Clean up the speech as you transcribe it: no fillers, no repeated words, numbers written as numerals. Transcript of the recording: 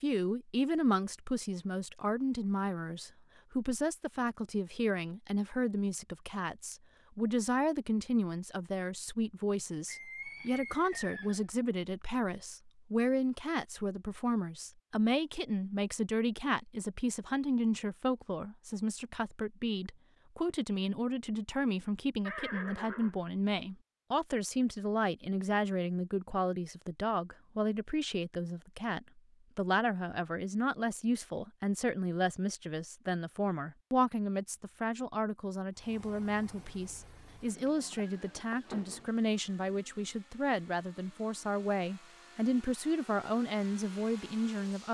Few, even amongst Pussy's most ardent admirers, who possess the faculty of hearing and have heard the music of cats, would desire the continuance of their sweet voices. Yet a concert was exhibited at Paris, wherein cats were the performers. A May kitten makes a dirty cat is a piece of Huntingdonshire folklore, says Mr. Cuthbert Bede, quoted to me in order to deter me from keeping a kitten that had been born in May. Authors seem to delight in exaggerating the good qualities of the dog, while they depreciate those of the cat. The latter, however, is not less useful, and certainly less mischievous, than the former. Walking amidst the fragile articles on a table or mantelpiece is illustrated the tact and discrimination by which we should thread rather than force our way, and in pursuit of our own ends avoid the injuring of others.